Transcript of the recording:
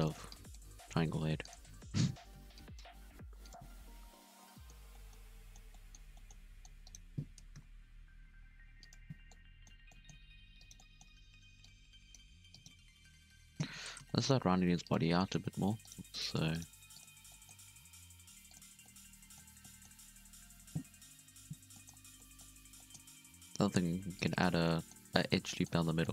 of triangle head. Let's start rounding his body out a bit more. So something can add a edge loop down the middle.